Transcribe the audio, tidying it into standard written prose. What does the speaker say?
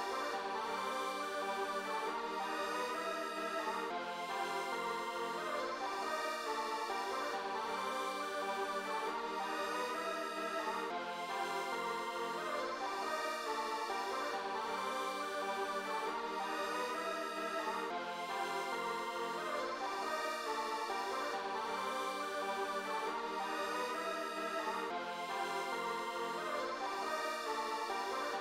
(no speech)